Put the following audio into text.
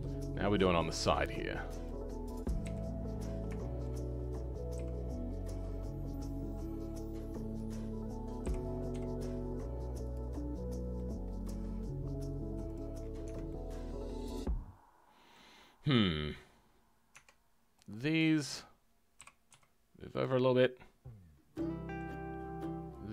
Now we're doing on the side here. These move over a little bit.